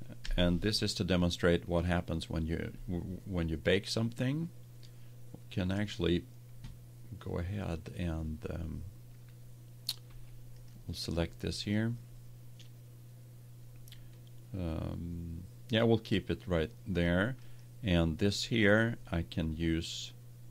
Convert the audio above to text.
and this is to demonstrate what happens when you bake something. You can actually go ahead and we'll select this here. Yeah, we'll keep it right there, and this here I can use